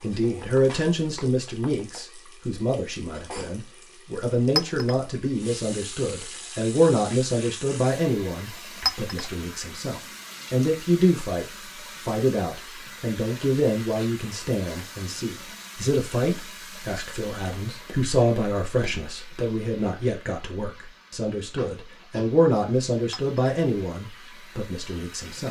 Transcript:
Indeed, her attentions to Mr. Meeks, whose mother she might have been, were of a nature not to be misunderstood, and were not misunderstood by anyone but Mr. Meeks himself. And if you do fight, fight it out, and don't give in while you can stand and see. "Is it a fight?" asked Phil Adams, who saw by our freshness that we had not yet got to work, misunderstood, and were not misunderstood by anyone but Mr. Meeks himself.